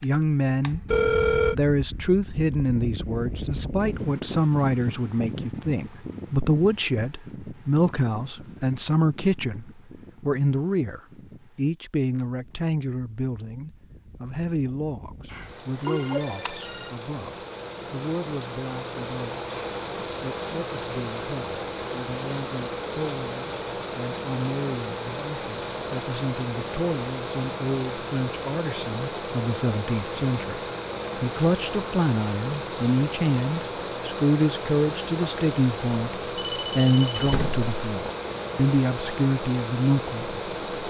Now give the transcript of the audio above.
Young men, there is truth hidden in these words, despite what some writers would make you think. But the woodshed, milk house, and summer kitchen were in the rear, each being a rectangular building of heavy logs with low lofts above. The wood was black with age, its surface being covered with elaborate foliage and armorial devices representing the toil of some old French artisan of the 17th century. He clutched a flat iron in each hand, screwed his courage to the sticking point, and dropped to the floor in the obscurity of the milk room.